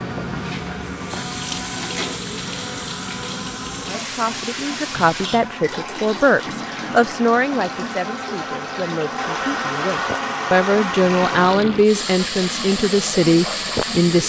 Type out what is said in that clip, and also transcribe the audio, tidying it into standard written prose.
Yes, possibly have copied that trick with four Burkes, of snoring like the seven sleepers when they completely awake. However, General Allenby's entrance into the city in December